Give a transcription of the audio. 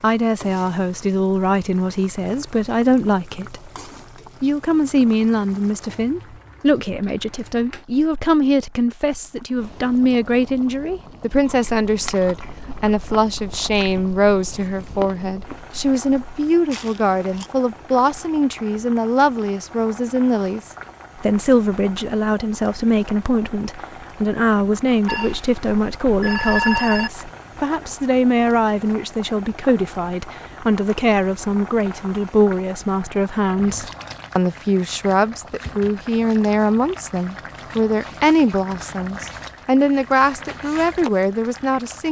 I dare say our host is all right in what he says, but I don't like it. You'll come and see me in London, Mr. Finn? Look here, Major Tifto, you have come here to confess that you have done me a great injury? The princess understood, and a flush of shame rose to her forehead. She was in a beautiful garden, full of blossoming trees and the loveliest roses and lilies. Then Silverbridge allowed himself to make an appointment, and an hour was named at which Tifto might call in Carlton Terrace. Perhaps the day may arrive in which they shall be codified, under the care of some great and laborious master of hounds. On the few shrubs that grew here and there amongst them, were there any blossoms? And in the grass that grew everywhere there was not a single